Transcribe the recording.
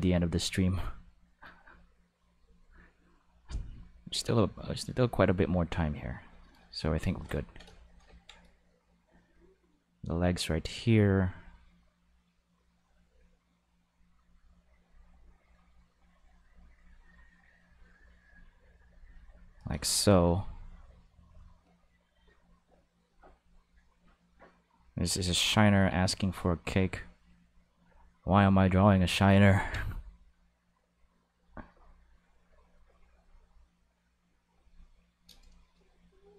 the end of the stream. Still quite a bit more time here, so I think we're good. The legs right here. Like so. This is a shiner asking for a cake. Why am I drawing a shiner?